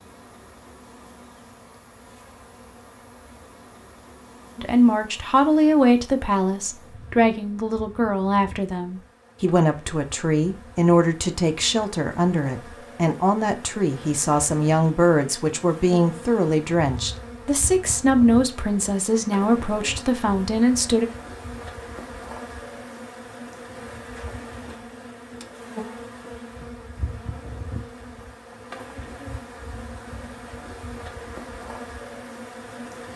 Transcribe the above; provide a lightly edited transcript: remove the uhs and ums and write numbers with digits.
and marched haughtily away to the palace, dragging the little girl after them. He went up to a tree in order to take shelter under it, and on that tree he saw some young birds which were being thoroughly drenched. The 6 snub-nosed princesses now approached the fountain and stood